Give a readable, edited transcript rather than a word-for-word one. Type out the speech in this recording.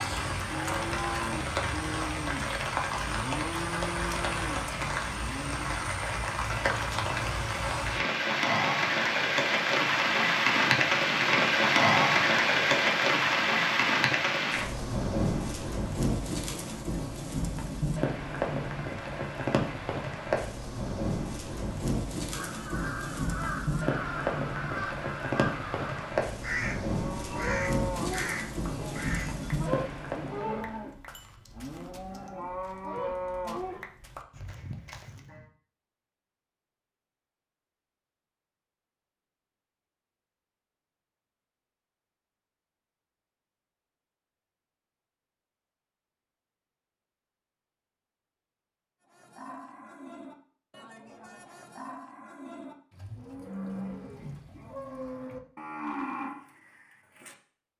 (no speech)